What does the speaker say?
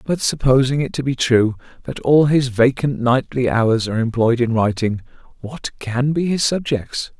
But supposing it to be true that all his vacant nightly hours are employed in writing, what can be his subjects?